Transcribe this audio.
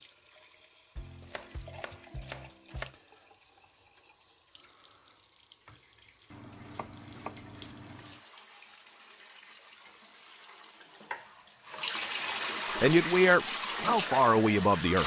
And yet we are... How far are we above the Earth?